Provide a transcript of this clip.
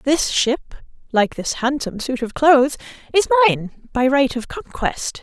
This ship, like this handsome suit of clothes, is mine by right of conquest.